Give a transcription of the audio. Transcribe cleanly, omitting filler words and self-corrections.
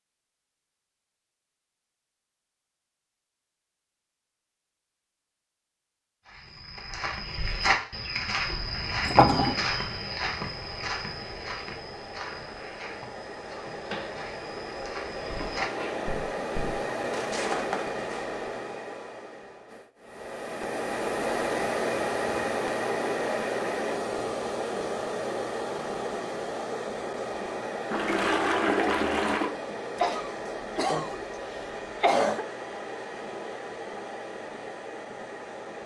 (no speech)